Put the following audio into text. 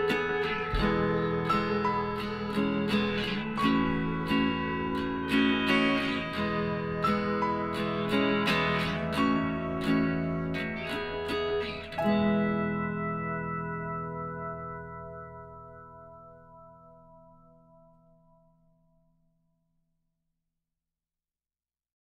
(no speech)